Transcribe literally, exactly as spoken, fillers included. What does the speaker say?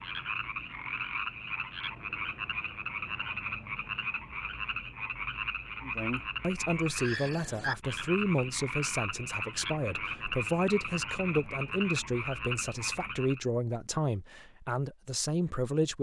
Wait and receive a letter after three months of his sentence have expired, provided his conduct and industry have been satisfactory during that time, and the same privilege